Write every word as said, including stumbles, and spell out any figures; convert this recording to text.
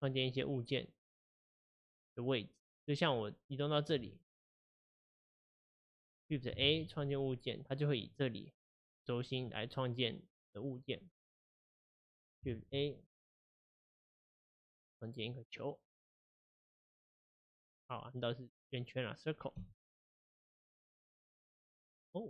放进一些物件的位置。就像我移动到这里 ，Shift A 创建物件，它就会以这里轴心来创建的物件。Shift A 创建一个球，好，按到是圆圈啊 ，Circle。哦，